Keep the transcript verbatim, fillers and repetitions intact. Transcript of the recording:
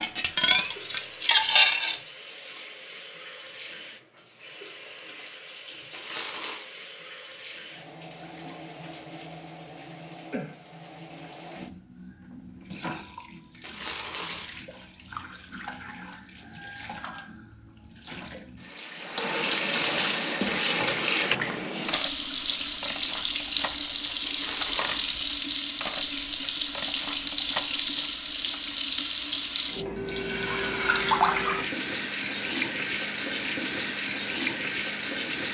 (no speech)